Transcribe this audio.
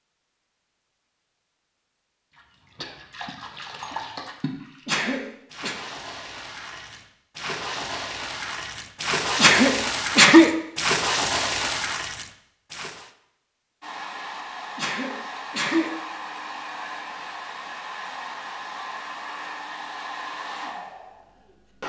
(no speech)